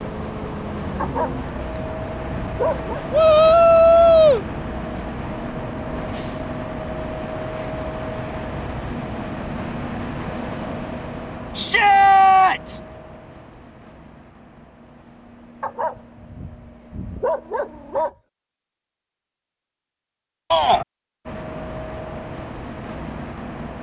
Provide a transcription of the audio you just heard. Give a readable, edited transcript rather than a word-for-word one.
Woo! Shit! Oh!